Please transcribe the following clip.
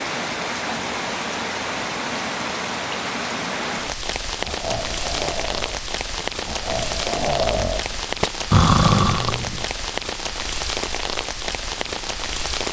(no speech)